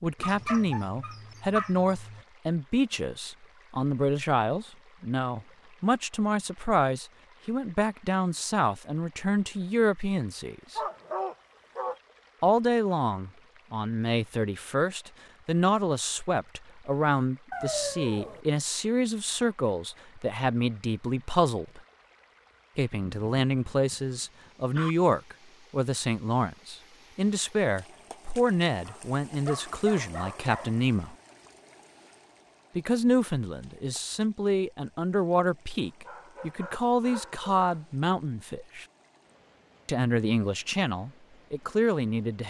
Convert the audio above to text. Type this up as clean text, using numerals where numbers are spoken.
Would Captain Nemo head up north and beach us on the British Isles? No. Much to my surprise, he went back down south and returned to European seas. All day long, on May 31st, the Nautilus swept around the sea in a series of circles that had me deeply puzzled, escaping to the landing places of New York or the St. Lawrence. In despair, poor Ned went into seclusion like Captain Nemo. Because Newfoundland is simply an underwater peak, you could call these cod mountain fish. To enter the English Channel, it clearly needed to